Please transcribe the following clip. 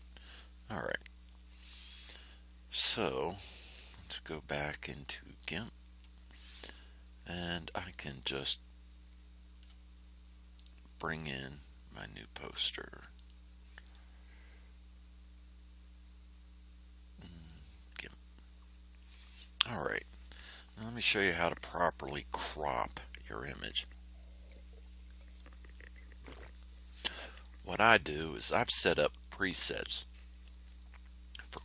Alright, so let's go back into GIMP, and I can just bring in my new poster. GIMP. Alright, now let me show you how to properly crop your image. What I do is I've set up presets for